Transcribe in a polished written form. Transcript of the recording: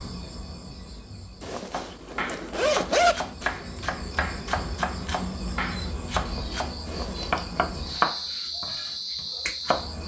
(no speech)